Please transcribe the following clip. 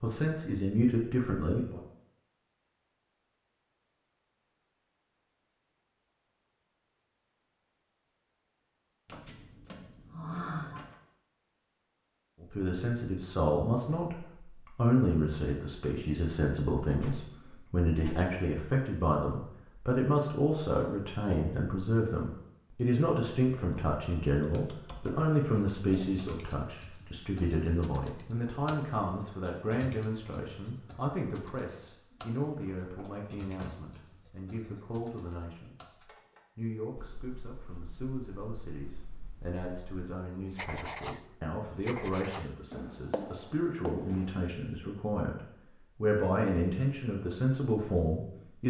For sense is immuted differently through the sensitive soul must not only receive the species of sensible things when it is actually affected by them, but it must also retain and preserve them. It is not distinct from touch in general, but only from the species of touch distributed in the body. When the time comes for that grand demonstration, I think the press in all the earth will make the announcement and give the call to the nations. New York scoops up from the sewers of other cities and adds to its own newspaper fleet. Now, for the operation of the senses, a spiritual immutation is required, whereby an intention of the sensible form